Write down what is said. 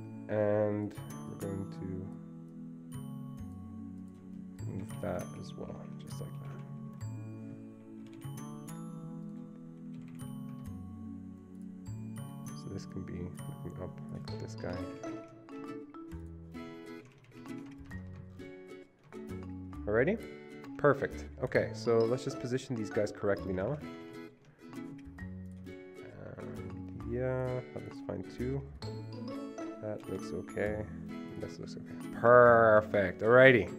And we're going to move that as well, just like that. So this can be looking up like this guy. Alrighty? Perfect. Okay, so let's just position these guys correctly now. Yeah, that looks fine too. That looks okay. This looks okay. Perfect. Alrighty.